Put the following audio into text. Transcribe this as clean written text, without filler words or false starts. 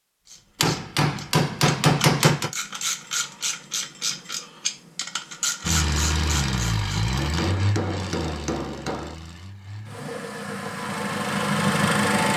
(no speech)